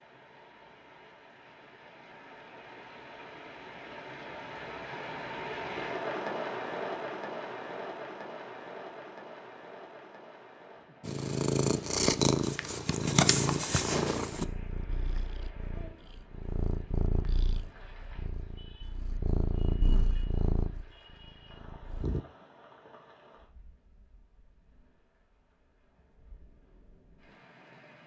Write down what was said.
(no speech)